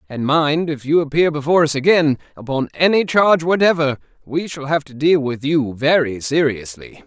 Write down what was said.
And mind, if you appear before us again, upon any charge whatever, we shall have to deal with you very seriously."